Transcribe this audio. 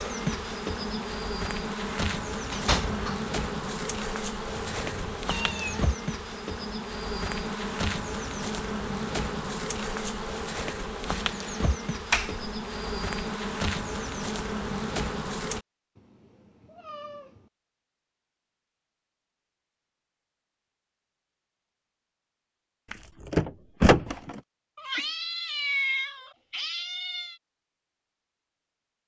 (no speech)